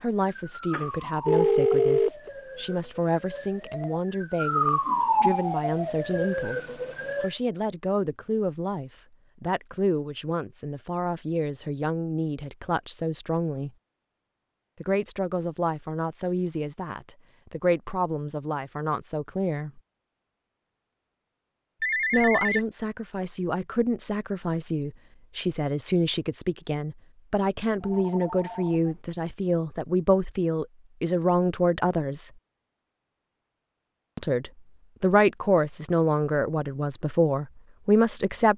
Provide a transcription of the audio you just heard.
Her life with Stephen could have no sacredness. She must forever sink and wander vaguely, driven by uncertain impulse, for she had let go the clue of life, that clue which once in the far-off years her young need had clutched so strongly. The great struggles of life are not so easy as that. The great problems of life are not so clear. "No, I don't sacrifice you. I couldn't sacrifice you," she said as soon as she could speak again. "But I can't believe in a good for you that I feel, that we both feel, is a wrong toward others." The right course is no longer what it was before. We must accept